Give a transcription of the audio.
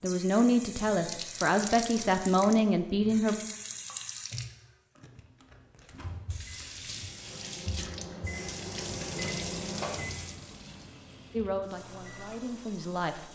There was no need to tell it, for as Becky sat moaning and beating her... He rode like one riding for his life.